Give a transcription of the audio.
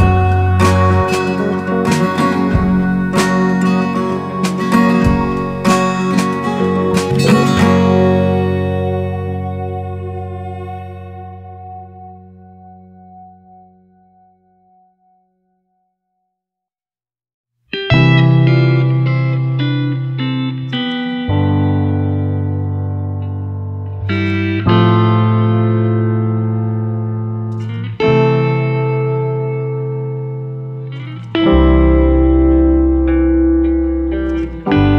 (no speech)